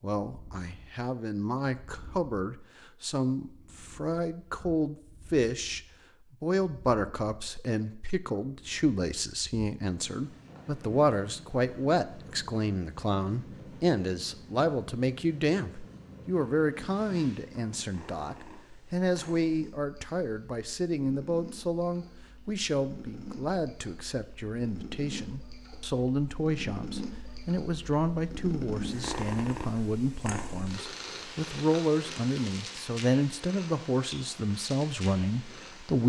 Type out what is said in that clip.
Well, I have in my cupboard some fried cold fish, boiled buttercups, and pickled shoelaces, he answered. But the water's quite wet, exclaimed the clown, and is liable to make you damp. You are very kind, answered Dot, and as we are tired by sitting in the boat so long, we shall be glad to accept your invitation. Sold in toy shops, and it was drawn by 2 horses standing upon wooden platforms with rollers underneath, so that instead of the horses themselves running,